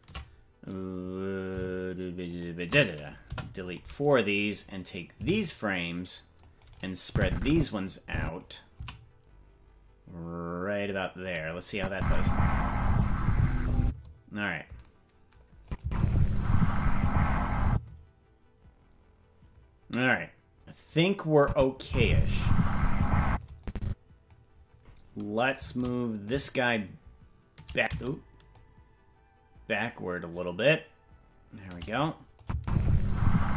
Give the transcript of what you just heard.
delete 4 of these and take these frames and spread these ones out right about there. Let's see how that does. Alright. Alright. I think we're okay-ish. Let's move this guy back. Ooh. Backward a little bit. There we go.